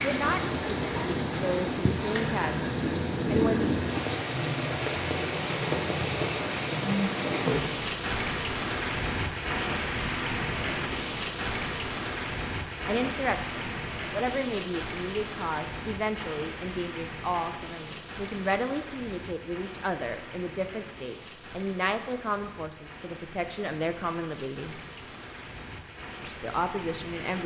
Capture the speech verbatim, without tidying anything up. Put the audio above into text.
would not be exposed to the same cavity, and when these An insurrection, whatever it may be its immediate cause, eventually endangers all human. They can readily communicate with each other in the different states and unite their common forces for the protection of their common liberty. The opposition and